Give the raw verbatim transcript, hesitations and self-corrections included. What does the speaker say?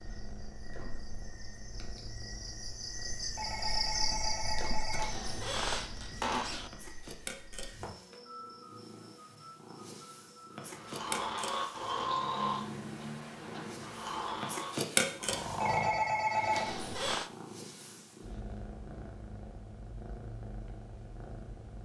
(no speech)